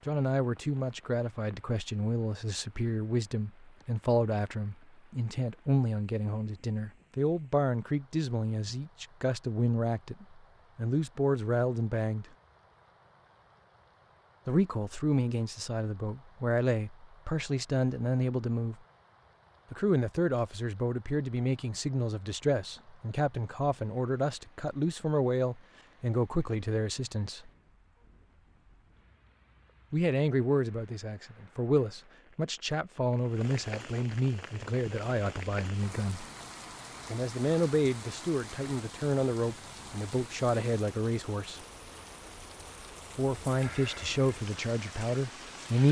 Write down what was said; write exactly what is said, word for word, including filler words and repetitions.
John and I were too much gratified to question Willis's superior wisdom, and followed after him, intent only on getting home to dinner. The old barn creaked dismally as each gust of wind racked it, and loose boards rattled and banged. The recoil threw me against the side of the boat, where I lay, partially stunned and unable to move. The crew in the third officer's boat appeared to be making signals of distress, and Captain Coffin ordered us to cut loose from our whale and go quickly to their assistance. We had angry words about this accident, for Willis, much chapfallen over the mishap, blamed me and declared that I ought to buy him a new gun. And as the man obeyed, the steward tightened the turn on the rope, and the boat shot ahead like a racehorse. Four fine fish to show for the charge of powder,